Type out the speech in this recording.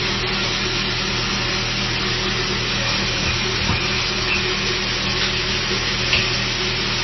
(no speech)